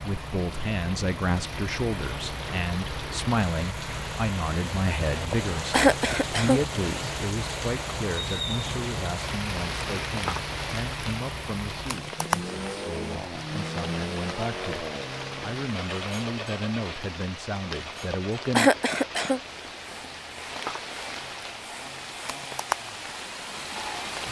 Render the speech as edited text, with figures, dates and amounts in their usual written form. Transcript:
With both hands I grasped her shoulders, and, smiling, I nodded my head vigorously. Immediately, it was quite clear that Mercer was asking whence they came. Men came up from the sea, and some men went back to it. I remembered only that a note had been sounded that awoke in